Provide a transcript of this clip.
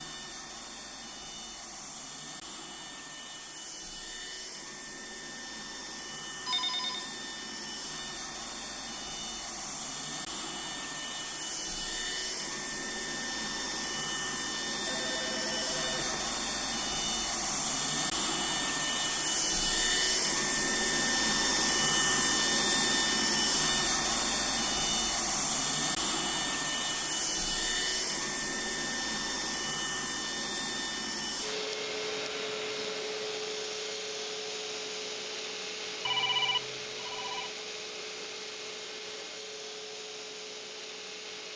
(no speech)